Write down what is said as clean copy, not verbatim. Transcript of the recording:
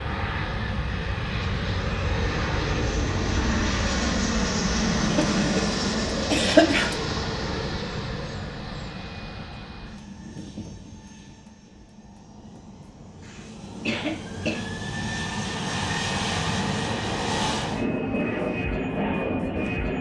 (no speech)